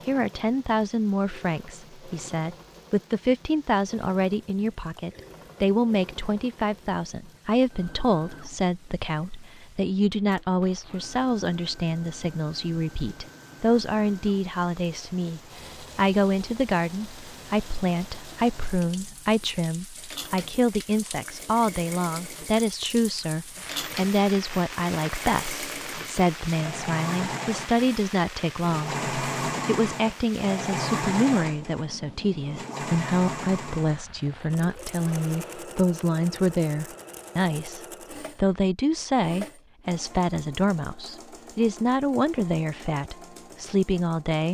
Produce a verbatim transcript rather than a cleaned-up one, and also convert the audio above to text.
"Here are ten thousand more francs," he said. "With the fifteen thousand already in your pocket, they will make twenty-five thousand. I have been told," said the Count, "that you do not always yourselves understand the signals you repeat." "Those are indeed holidays to me. I go into the garden, I plant, I prune, I trim, I kill the insects all day long." "That is true, sir, and that is what I like best," said the man, smiling. "The study does not take long. It was acting as a supernumerary that was so tedious." "And how I blessed you for not telling me those lines were there." "Nice. Though they do say, 'as fat as a dormouse.' It is not a wonder they are fat, sleeping all day